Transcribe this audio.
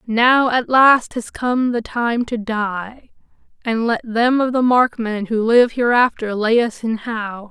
Now at last has come the time to die, and let them of the markmen who live hereafter lay us in how.